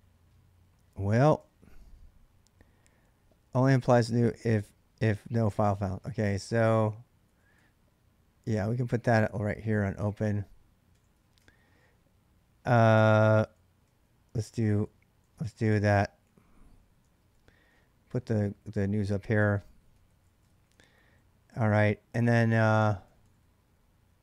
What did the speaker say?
Well, only implies new if no file found. Okay, so yeah, we can put that right here on open. Let's do that. Put the news up here. All right, and then